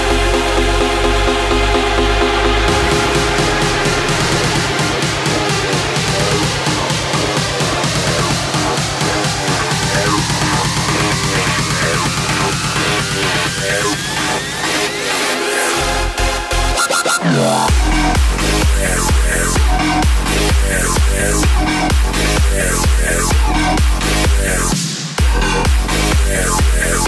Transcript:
(no speech)